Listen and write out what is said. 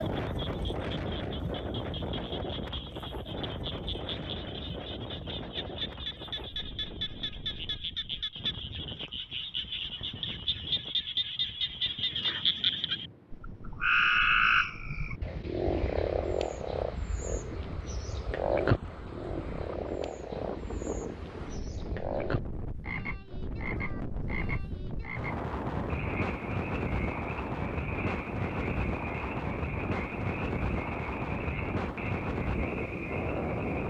(no speech)